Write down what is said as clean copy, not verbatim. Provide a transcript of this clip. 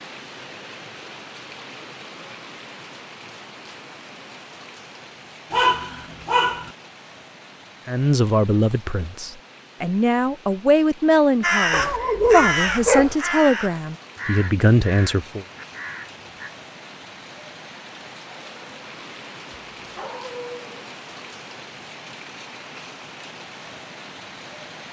Hands of our beloved prince. And now, away with melancholy. Father has sent a telegram. He had begun to answer full.